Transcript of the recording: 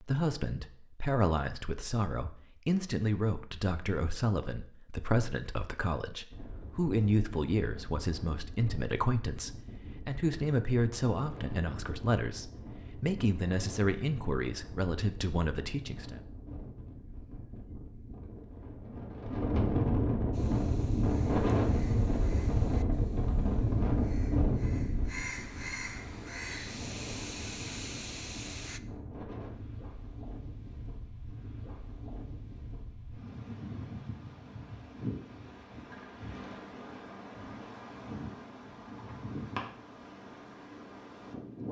The husband, paralyzed with sorrow, instantly wrote to Dr. O'Sullivan, the president of the college, who in youthful years was his most intimate acquaintance, and whose name appeared so often in Oscar's letters, making the necessary inquiries relative to one of the teaching staff.